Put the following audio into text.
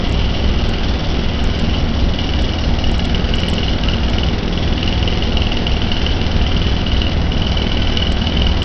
(no speech)